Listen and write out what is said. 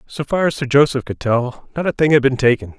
So far as Sir Joseph could tell, not a thing had been taken.